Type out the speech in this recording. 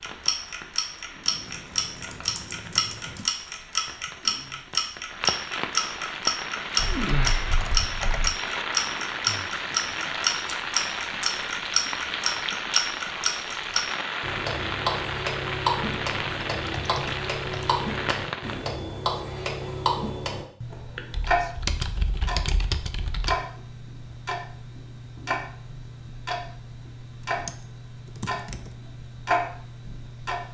(no speech)